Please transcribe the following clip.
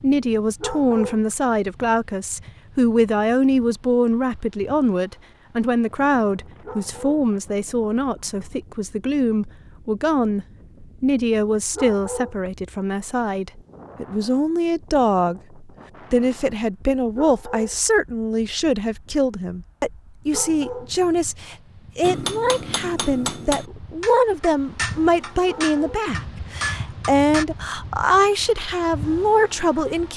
Nydia was torn from the side of Glaucus, who with Ione was borne rapidly onward, and when the crowd, whose forms they saw not, so thick was the gloom, were gone, Nydia was still separated from their side. "It was only a dog. Then if it had been a wolf, I certainly should have killed him. But, you see, Jonas, it might happen that one of them might bite me in the back, and I should have more trouble in